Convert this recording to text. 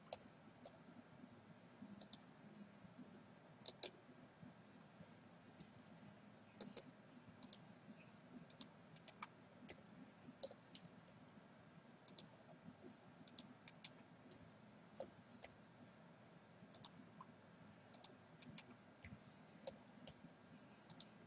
(no speech)